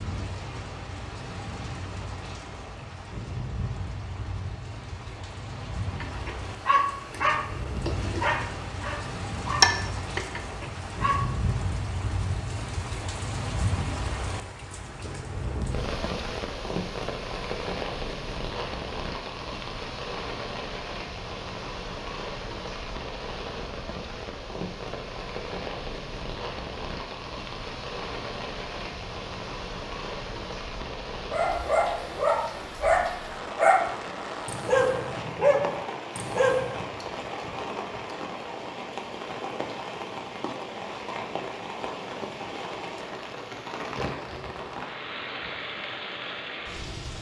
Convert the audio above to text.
(no speech)